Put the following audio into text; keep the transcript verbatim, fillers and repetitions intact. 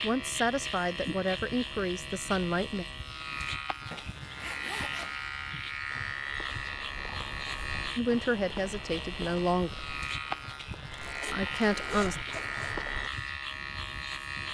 once satisfied that whatever inquiries the son might make, Winter had hesitated no longer. I can't honestly...